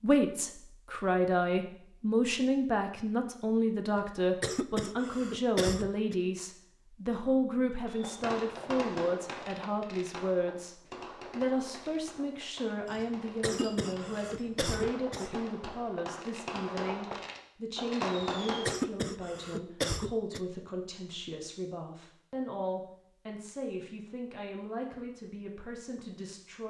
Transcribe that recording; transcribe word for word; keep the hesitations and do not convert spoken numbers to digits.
"Wait!" cried I, motioning back not only the doctor, but Uncle Joe and the ladies, the whole group having started forward at Hartley's words. "Let us first make sure I am the young gentleman who has been paraded through the parlors this evening." The chamberlain moved close about him, called with a contemptuous rebuff. "And all, and say if you think I am likely to be a person to destroy